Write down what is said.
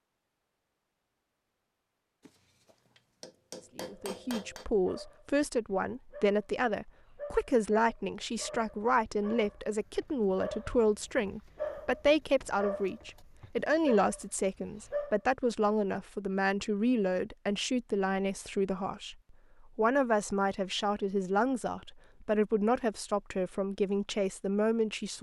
With a huge pause, first at one, then at the other. Quick as lightning, she struck right and left as a kitten will at a twirled string, but they kept out of reach. It only lasted seconds, but that was long enough for the man to reload and shoot the lioness through the harsh. One of us might have shouted his lungs out, but it would not have stopped her from giving chase the moment she saw